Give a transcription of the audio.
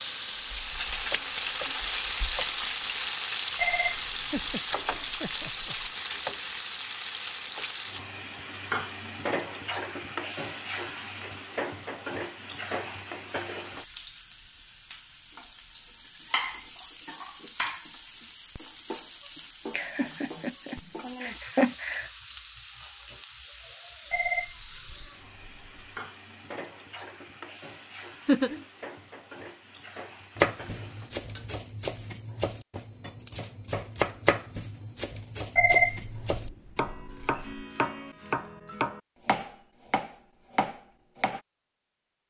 (no speech)